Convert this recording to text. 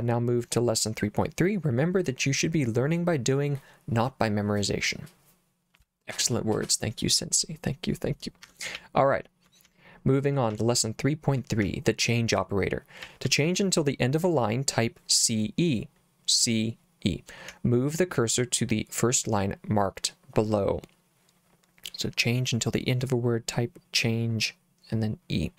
Now move to lesson 3.3. Remember that you should be learning by doing, not by memorization. Excellent words. Thank you, Sensei. Thank you. Thank you. All right. Moving on to lesson 3.3, the change operator. To change until the end of a line, type CE. CE. Move the cursor to the first line marked below. So change until the end of a word, type change, and then E.